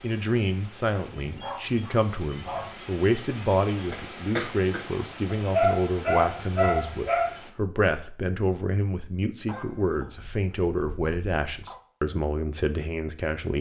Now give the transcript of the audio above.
In a dream, silently, she had come to him, her wasted body with its loose grave clothes giving off an odor of wax and rosewood, her breath bent over him with mute secret words, a faint odor of wetted ashes. Mulligan said to Haines casually,